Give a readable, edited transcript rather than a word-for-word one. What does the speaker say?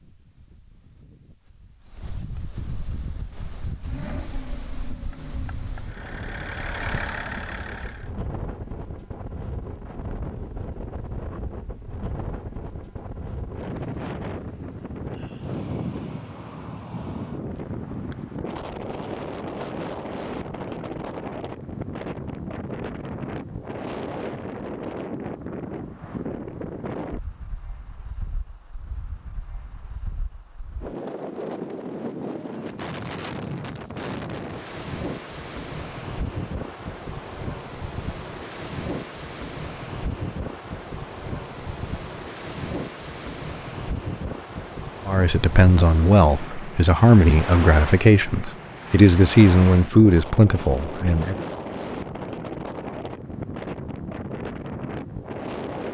As it depends on wealth, is a harmony of gratifications. It is the season when food is plentiful and